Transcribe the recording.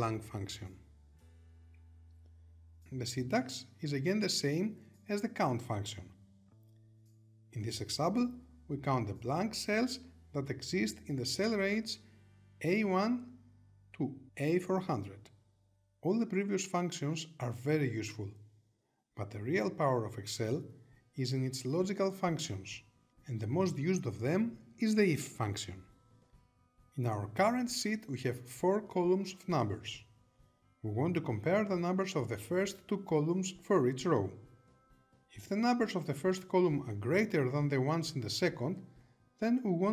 lang function. The syntax is again the same as the count function. In this example, we count the blank cells that exist in the cell range A1 to A400. All the previous functions are very useful, but the real power of Excel is in its logical functions, and the most used of them is the if function. In our current sheet we have 4 columns of numbers. We want to compare the numbers of the first 2 columns for each row. If the numbers of the first column are greater than the ones in the second, then we want